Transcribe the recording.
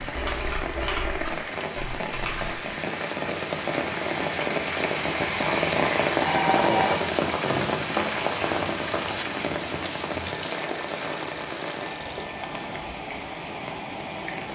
(no speech)